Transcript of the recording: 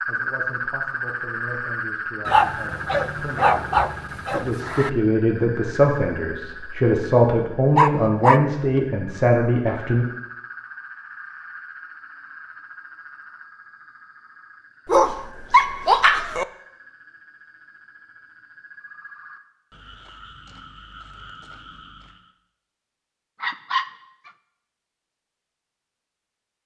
as it was impossible for the North Enders to occupy. It was stipulated that the South Enders should assault it only on Wednesday and Saturday afternoon.